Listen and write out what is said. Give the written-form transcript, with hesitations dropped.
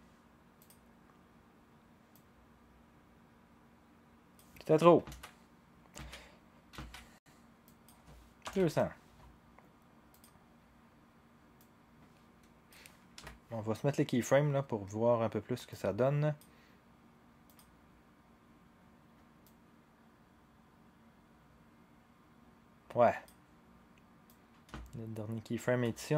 Lite tro. Tusen. On va se mettre les keyframes là pour voir un peu plus ce que ça donne. Ouais. Le dernier keyframe est ici.